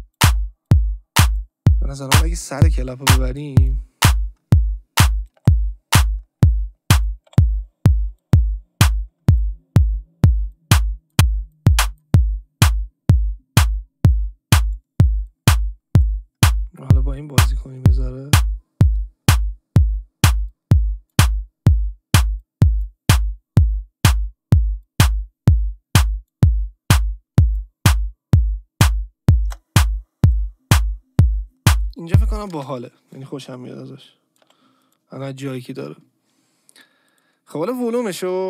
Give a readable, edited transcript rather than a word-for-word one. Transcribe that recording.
به نظرم اگه سر کلاب رو ببریم حالا با این بازی کنیم بذاره اینجا فکر کنم باحاله، یعنی خوشم میاد ازش، انا جایی که داره. خب حالا ولومشو